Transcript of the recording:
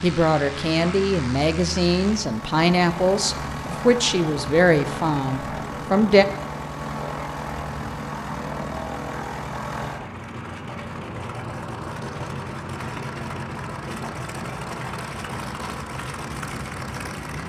He brought her candy and magazines and pineapples, of which she was very fond, from Dick.